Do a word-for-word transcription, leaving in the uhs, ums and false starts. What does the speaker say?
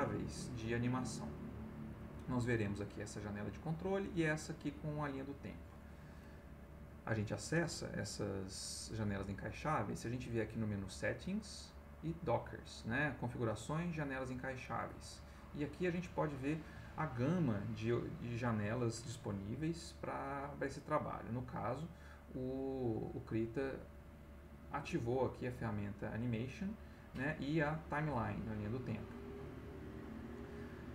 de animação. Nós veremos aqui essa janela de controle e essa aqui com a linha do tempo. A gente acessa essas janelas encaixáveis se a gente vier aqui no menu Settings e Dockers, né? Configurações, janelas encaixáveis. E aqui a gente pode ver a gama de, de janelas disponíveis para esse trabalho. No caso, o, o Krita ativou aqui a ferramenta Animation, né, e a Timeline, a linha do tempo.